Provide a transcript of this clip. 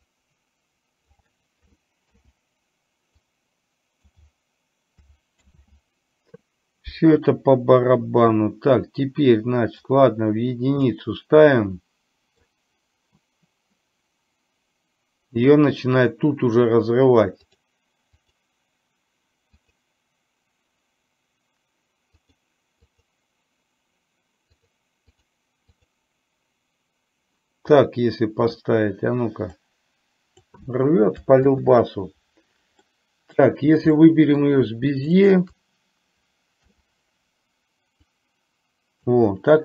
Все это по барабану. Так, теперь, значит, ладно, в единицу ставим. Ее начинает тут уже разрывать. Так, если поставить, а ну-ка, рвет по любасу. Так, если выберем ее с безе, вот, так